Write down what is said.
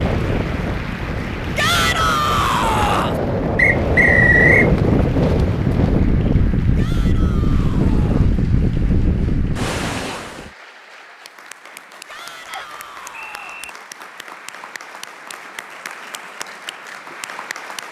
(no speech)